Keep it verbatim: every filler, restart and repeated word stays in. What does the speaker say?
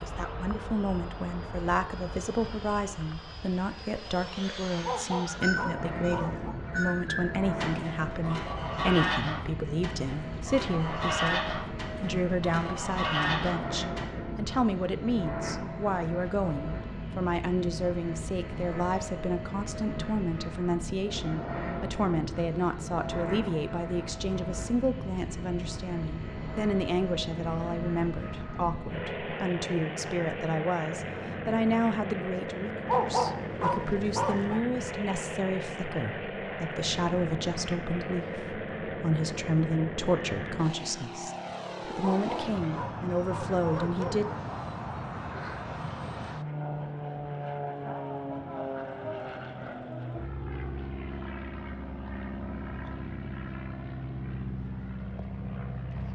was that wonderful moment when, for lack of a visible horizon, the not yet darkened world seems infinitely greater. A moment when anything can happen, anything be believed in. "Sit here," he said, and drew her down beside him on a bench, "and tell me what it means, why you are going. For my undeserving sake, their lives have been a constant torment of renunciation, a torment they had not sought to alleviate by the exchange of a single glance of understanding." Then in the anguish of it all, I remembered, awkward, untutored spirit that I was, that I now had the great recourse. I could produce the merest necessary flicker, like the shadow of a just opened leaf, on his trembling, tortured consciousness. But the moment came and overflowed, and he did